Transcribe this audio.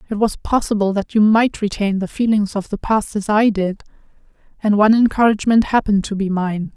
It was possible that you might retain the feelings of the past as I did, and one encouragement happened to be mine.